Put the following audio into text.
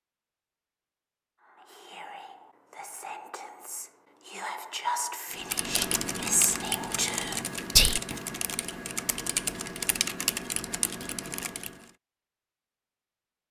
Hearing the sentence you have just finished listening to. Deep.